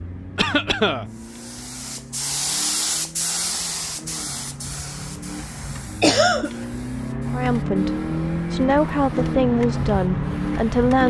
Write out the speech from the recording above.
Triumphant. To know how the thing was done, and to learn